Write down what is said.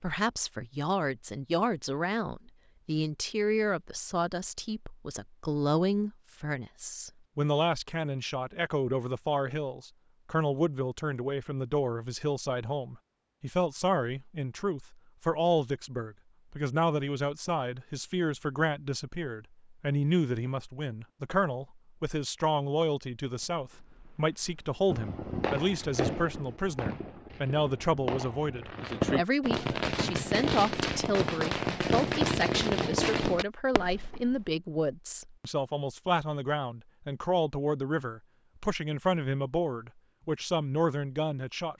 perhaps for yards and yards around. The interior of the sawdust heap was a glowing furnace. When the last cannon shot echoed over the far hills, Colonel Woodville turned away from the door of his hillside home. He felt sorry, in truth, for all Vicksburg, because now that he was outside, his fears for Grant disappeared, and he knew that he must win. The colonel, with his strong loyalty to the South, might seek to hold him, at least as his personal prisoner, and now the trouble was avoided. Every week, she sent off to Tilbury a bulky section of this report of her life in the big woods. Himself almost flat on the ground and crawled toward the river, pushing in front of him a board, which some northern gun had shot